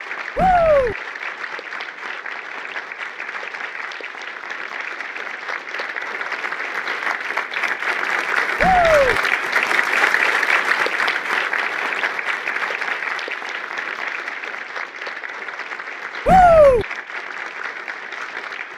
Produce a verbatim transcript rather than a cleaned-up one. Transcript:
Woo!